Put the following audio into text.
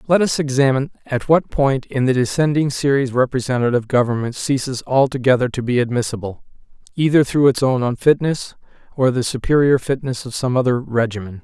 Let us examine at what point in the descending series representative government ceases altogether to be admissible, either through its own unfitness or the superior fitness of some other regimen.